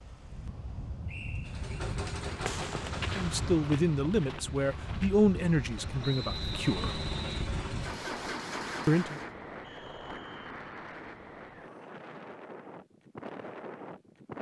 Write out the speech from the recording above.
And still within the limits where the own energies can bring about the cure.